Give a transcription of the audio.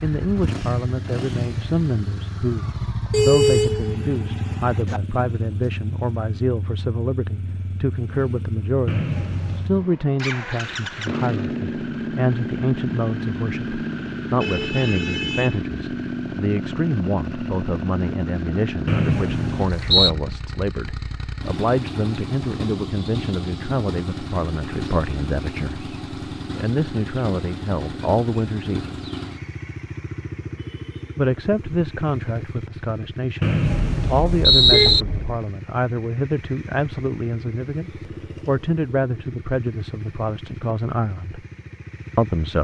In the English Parliament there remained some members who, though they had been induced, either by private ambition or by zeal for civil liberty, to concur with the majority, still retained an attachment to the hierarchy and to the ancient modes of worship. Notwithstanding these advantages, the extreme want both of money and ammunition under which the Cornish royalists labored obliged them to enter into a convention of neutrality with the parliamentary party in Devonshire, and this neutrality held all the winter seasons. But except this contract with the Scottish nation, all the other measures of the Parliament either were hitherto absolutely insignificant, or tended rather to the prejudice of the Protestant cause in Ireland, themselves